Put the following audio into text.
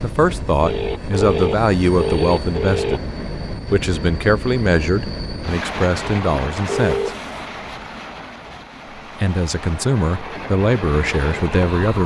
The first thought is of the value of the wealth invested, which has been carefully measured and expressed in dollars and cents. And as a consumer, the laborer shares with every other